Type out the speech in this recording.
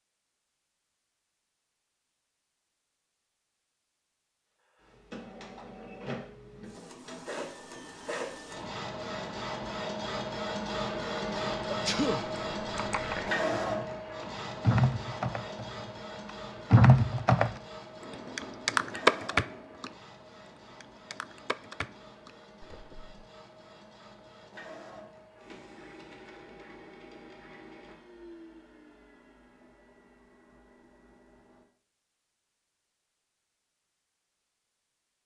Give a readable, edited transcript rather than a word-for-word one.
(no speech)